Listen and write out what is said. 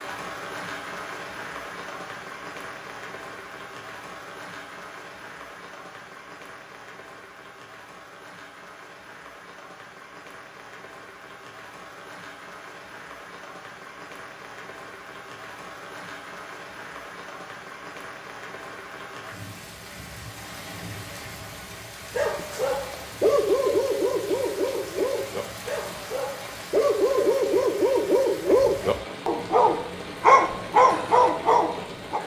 (no speech)